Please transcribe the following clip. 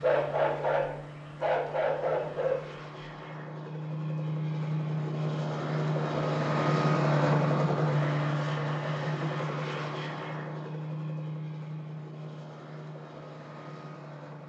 (no speech)